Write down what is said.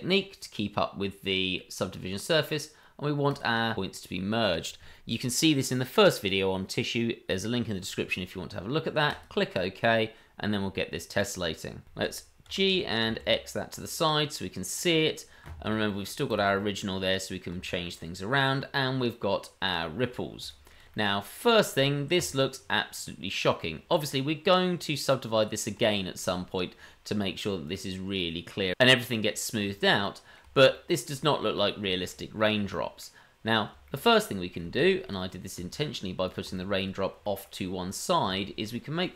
unique to keep up with the subdivision surface, and we want our points to be merged. You can see this in the first video on tissue. There's a link in the description if you want to have a look at that. Click OK, and then we'll get this tessellating. Let's G and X that to the side so we can see it. And remember, we've still got our original there so we can change things around, and we've got our ripples. Now, first thing, this looks absolutely shocking. Obviously, we're going to subdivide this again at some point to make sure that this is really clear and everything gets smoothed out, but this does not look like realistic raindrops. Now, the first thing we can do, and I did this intentionally by putting the raindrop off to one side, is we can make